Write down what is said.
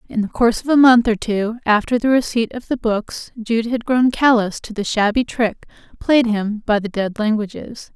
In the course of a month or two after the receipt of the books, Jude had grown callous to the shabby trick played him by the dead languages.